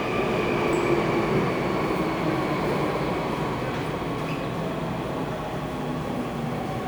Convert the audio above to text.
(no speech)